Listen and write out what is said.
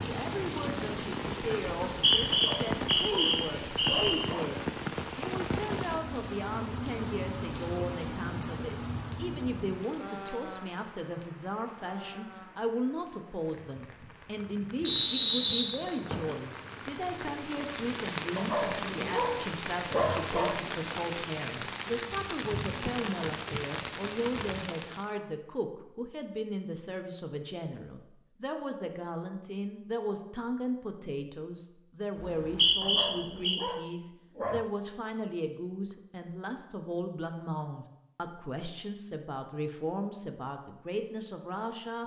Every word of his superior officers said praise words. They were turned out of the army 10 years ago on account of it. Even if they want to toss me after the hussar fashion, I will not oppose them. And indeed, it would be very jolly. Did I come here to eat and drink? He asked himself as she tasted her salt herring. The supper was a pell-mell affair, although they had hired the cook, who had been in the service of a general. There was the galantine, there was tongue and potatoes, there were rissoles with green peas, there was finally a goose, and last of all blancmange. Questions about reforms, about the greatness of Russia,